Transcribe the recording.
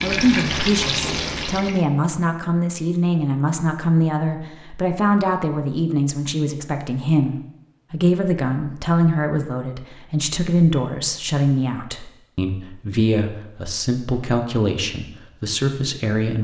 I was thinking Capricious, telling me I must not come this evening and I must not come the other, but I found out they were the evenings when she was expecting him. I gave her the gun, telling her it was loaded, and she took it indoors, shutting me out. Via a simple calculation, the surface area